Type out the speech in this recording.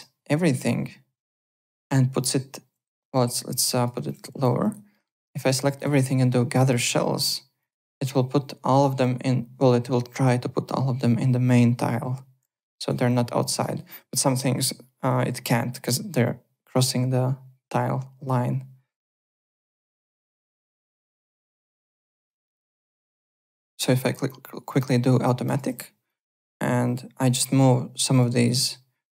everything and puts it, well, let's put it lower. If I select everything and do gather shells, it will put all of them in, well, it will try to put all of them in the main tile. So they're not outside. But some things it can't because they're crossing the tile line. So if I quickly do automatic, and I just move some of these